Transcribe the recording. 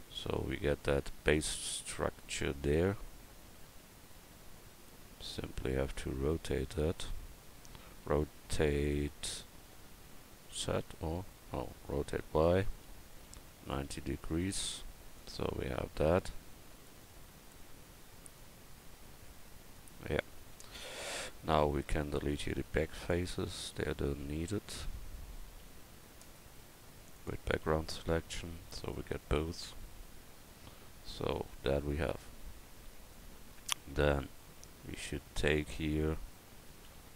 So we get that base structure there. Simply have to rotate that. Rotate Z or rotate Y 90 degrees. So we have that. Yeah. Now we can delete here the back faces. They don't need it. With background selection, so we get both. So that we have. Then we should take here